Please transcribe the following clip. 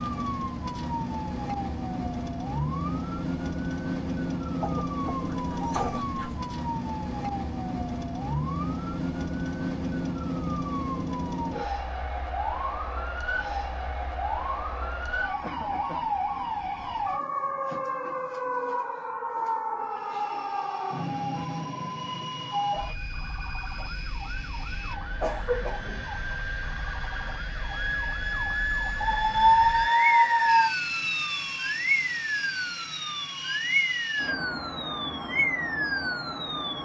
(no speech)